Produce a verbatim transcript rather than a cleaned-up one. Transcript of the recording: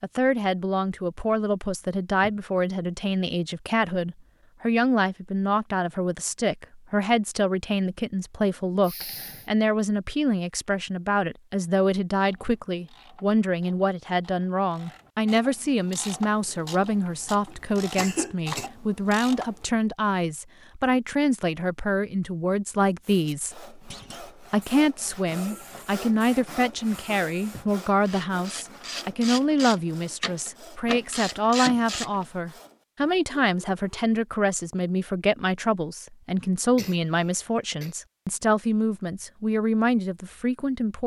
A third head belonged to a poor little puss that had died before it had attained the age of cathood. Her young life had been knocked out of her with a stick. Her head still retained the kitten's playful look, and there was an appealing expression about it, as though it had died quickly, wondering in what it had done wrong. I never see a Missus Mouser rubbing her soft coat against me, with round upturned eyes, but I translate her purr into words like these. I can't swim. I can neither fetch and carry, nor guard the house. I can only love you, mistress. Pray accept all I have to offer. How many times have her tender caresses made me forget my troubles, and consoled me in my misfortunes? In stealthy movements, we are reminded of the frequent importance